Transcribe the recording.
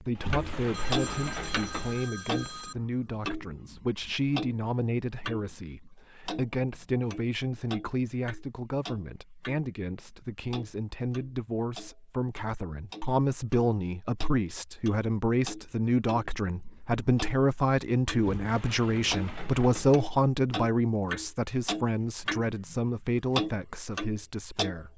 They taught their penitent to claim against the new doctrines, which she denominated heresy, against innovations in ecclesiastical government, and against the king's intended divorce from Catherine. Thomas Bilney, a priest who had embraced the new doctrine, had been terrified into an abjuration, but was so haunted by remorse that his friends dreaded some fatal effects of his despair.